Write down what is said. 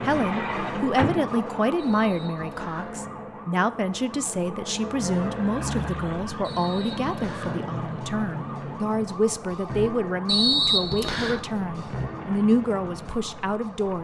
Helen, who evidently quite admired Mary Cox, now ventured to say that she presumed most of the girls were already gathered for the autumn term. Guards whispered that they would remain to await her return, and the new girl was pushed out of doors